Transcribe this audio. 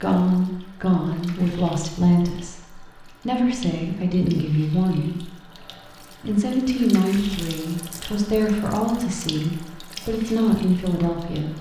Gone, gone, we've lost Atlantis. Never say I didn't give you warning. In 1793, 'twas there for all to see, but it's not in Philadelphia.